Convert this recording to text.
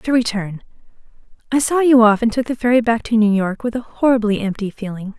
The return. I saw you off and took the ferry back to New York with a horribly empty feeling.